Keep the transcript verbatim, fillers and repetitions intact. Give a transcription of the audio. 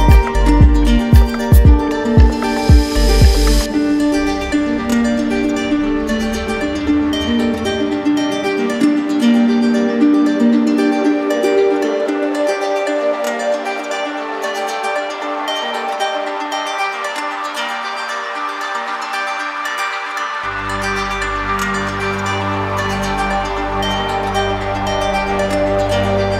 (no speech)